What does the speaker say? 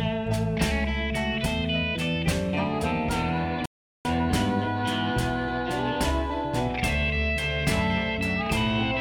(no speech)